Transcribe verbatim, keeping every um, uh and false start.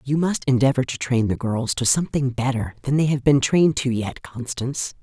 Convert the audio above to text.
You must endeavor to train the girls to something better than they have been trained to yet, Constance.